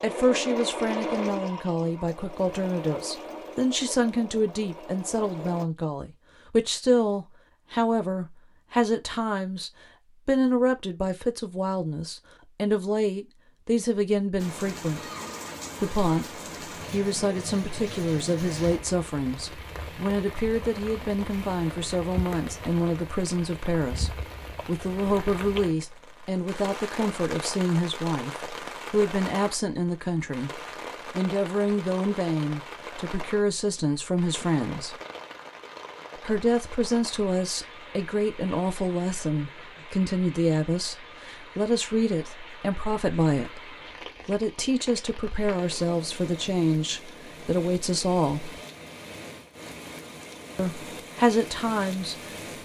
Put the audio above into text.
At first she was frantic and melancholy by quick alternatives. Then she sunk into a deep and settled melancholy, which still, however, has at times been interrupted by fits of wildness, and of late these have again been frequent. Dupont, he recited some particulars of his late sufferings, when it appeared that he had been confined for several months in one of the prisons of Paris, with little hope of release, and without the comfort of seeing his wife, who had been absent in the country, endeavoring, though in vain, to procure assistance from his friends. Her death presents to us a great and awful lesson, continued the abbess. Let us read it and profit by it. Let it teach us to prepare ourselves for the change that awaits us all. Has at times